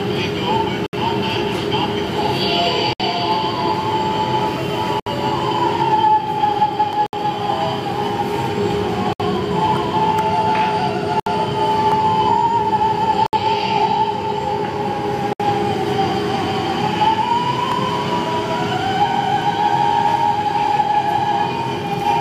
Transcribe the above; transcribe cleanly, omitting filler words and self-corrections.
(no speech)